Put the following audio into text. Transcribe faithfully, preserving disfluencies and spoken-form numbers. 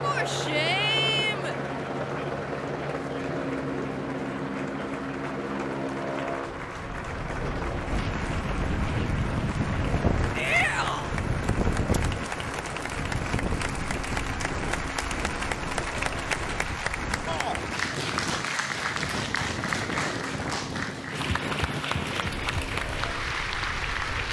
For shame! Yeah! Oh.